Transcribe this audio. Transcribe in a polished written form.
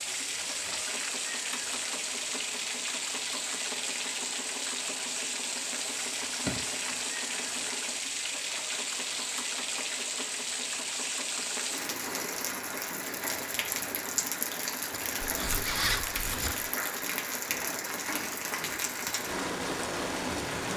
(no speech)